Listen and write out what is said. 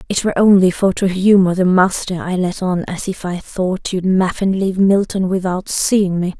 It were only for to humour the master I let on as if I thought you'd maff and leave Milton without seeing me.